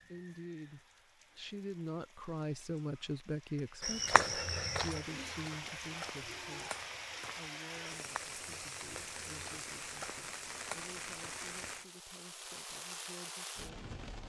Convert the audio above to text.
Indeed. She did not cry so much as Becky expected. The others seemed to think of her alone with the sympathy and sympathy. And when I looked through the telescope, I was going to say,